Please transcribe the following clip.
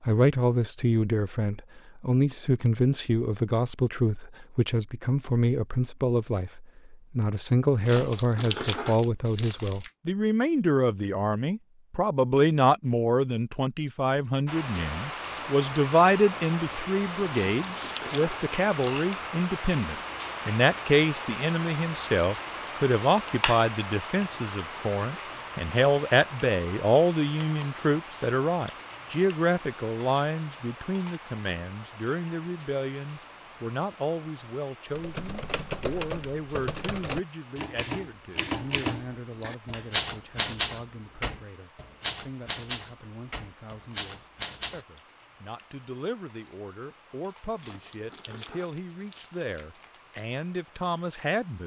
I write all this to you, dear friend, only to convince you of the gospel truth, which has become for me a principle of life. Not a single hair of our heads will fall without his will. The remainder of the army, probably not more than 2,500 men, was divided into 3 brigades, with the cavalry independent. In that case, the enemy himself could have occupied the defenses of Corinth and held at bay all the Union troops that arrived. Geographical lines between the commands during the rebellion were not always well chosen, or they were too rigidly adhered to. Leaders encountered a lot of negatives which had been fogged in the preparator, a thing that only happened once in 1,000 years. However, not to deliver the order or publish it until he reached there, and if Thomas had moved